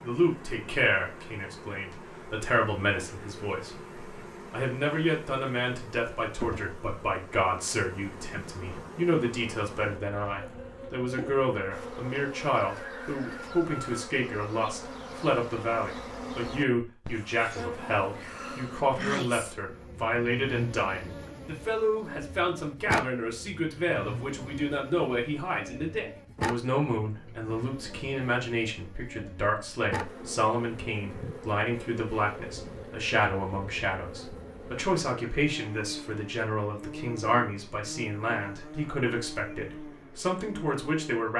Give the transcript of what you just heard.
"The loop, take care," Kane exclaimed, a terrible menace in his voice. "I have never yet done a man to death by torture, but by God, sir, you tempt me. You know the details better than I. There was a girl there, a mere child, who, hoping to escape your lust, fled up the valley. But you jackal of hell, you caught her and left her, violated and dying. The fellow has found some cavern or a secret vale of which we do not know where he hides in the day." There was no moon, and Leloup's keen imagination pictured the dark sleigh, Solomon Kane, gliding through the blackness, a shadow among shadows. A choice occupation this for the general of the king's armies by sea and land, he could have expected. Something towards which they were